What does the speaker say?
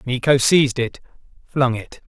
Miko seized it, flung it.